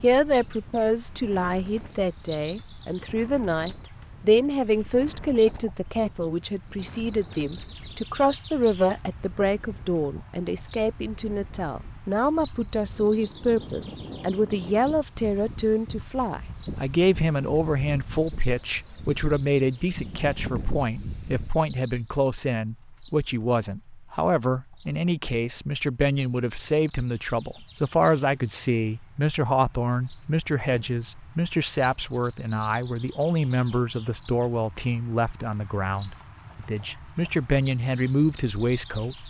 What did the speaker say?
Here they proposed to lie hid that day and through the night, then having first collected the cattle which had preceded them, to cross the river at the break of dawn and escape into Natal. Now Maputa saw his purpose, and with a yell of terror turned to fly. I gave him an overhand full pitch, which would have made a decent catch for Point, if Point had been close in, which he wasn't. However, in any case, Mr. Benyon would have saved him the trouble. So far as I could see, Mr. Hawthorne, Mr. Hedges, Mr. Sapsworth, and I were the only members of the Storwell team left on the ground. Mr. Benyon had removed his waistcoat,